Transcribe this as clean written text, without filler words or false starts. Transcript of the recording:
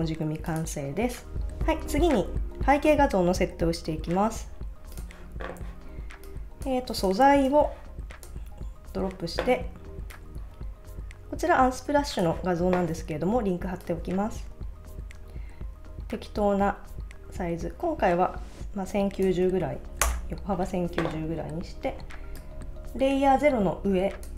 文字組み完成です。はい、次に背景画像の設定をしていきます。素材をドロップして、こちらアンスプラッシュの画像なんですけれども、リンク貼っておきます。適当なサイズ、今回は1090ぐらい、横幅1090ぐらいにして、レイヤー0の上